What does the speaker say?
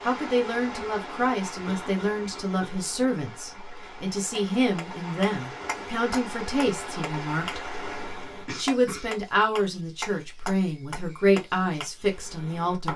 How could they learn to love Christ unless they learned to love his servants, and to see him in them? Counting for tastes, he remarked. She would spend hours in the church praying, with her great eyes fixed on the altar.